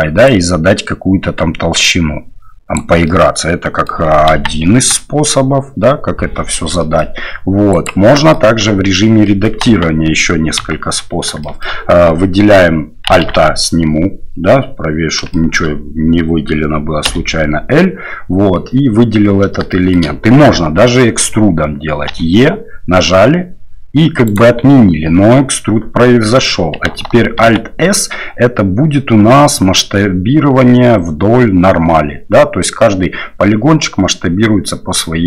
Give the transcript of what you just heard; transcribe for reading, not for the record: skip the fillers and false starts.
да, и задать какую-то там толщину. Там поиграться. Это как один из способов, да, как это все задать. Вот. Можно также в режиме редактирования еще несколько способов. Выделяем Альта, сниму, да, проверю, чтобы ничего не выделено было случайно L. Вот. И выделил этот элемент. И можно даже экструдом делать. E, нажали. И как бы отменили, но экструд произошел. А теперь Alt-S, это будет у нас масштабирование вдоль нормали. Да? То есть каждый полигончик масштабируется по своей